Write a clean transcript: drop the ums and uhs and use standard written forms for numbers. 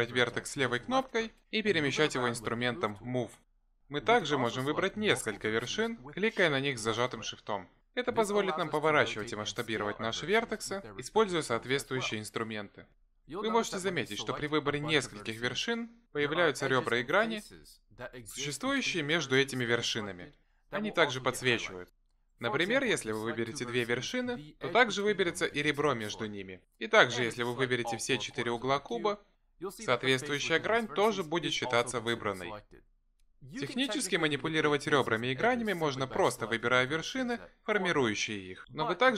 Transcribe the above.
вертекс левой кнопкой и перемещать его инструментом Move. Мы также можем выбрать несколько вершин, кликая на них с зажатым шифтом. Это позволит нам поворачивать и масштабировать наши вертексы, используя соответствующие инструменты. Вы можете заметить, что при выборе нескольких вершин появляются ребра и грани, существующие между этими вершинами. Они также подсвечивают. Например, если вы выберете 2 вершины, то также выберется и ребро между ними. И также, если вы выберете все 4 угла куба, соответствующая грань тоже будет считаться выбранной. Технически манипулировать ребрами и гранями можно просто выбирая вершины, формирующие их. Но вы также